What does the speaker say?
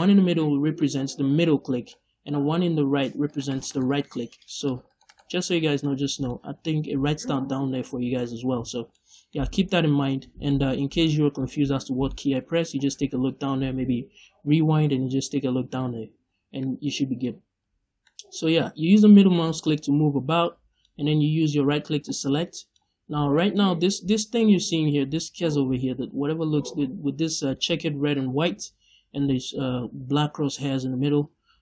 1 in the middle represents the middle click, and the 1 in the right represents the right click. So just so you guys know, I think it writes down there for you guys as well. So yeah, keep that in mind. And in case you're confused as to what key I press, you just take a look down there, maybe rewind, and you just take a look down there, and you should be good. So yeah, you use the middle mouse click to move about, and then you use your right click to select. Now right now, this thing you're seeing here, this case over here, that whatever looks with this checkered red and white, and these black crosshairs in the middle,